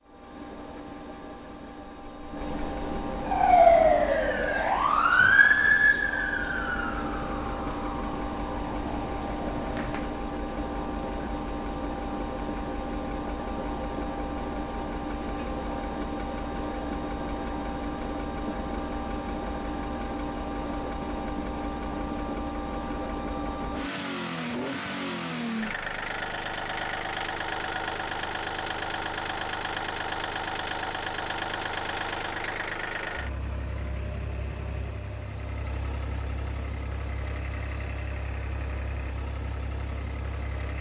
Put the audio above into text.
(no speech)